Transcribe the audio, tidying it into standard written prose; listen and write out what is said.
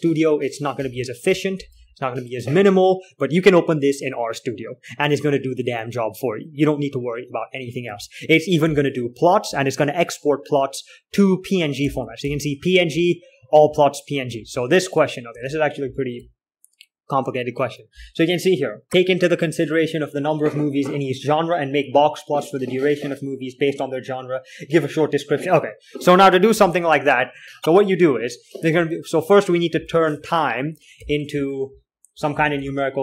Studio, it's not going to be as efficient. It's not going to be as minimal, but you can open this in RStudio and it's going to do the damn job for you. You don't need to worry about anything else. It's even going to do plots and it's going to export plots to PNG format. So you can see PNG, all plots PNG. So this question, okay, this is actually a pretty complicated question. So you can see here, take into the consideration of the number of movies in each genre and make box plots for the duration of movies based on their genre. Give a short description. Okay, so now to do something like that, so what you do is, so first we need to turn time into some kind of numerical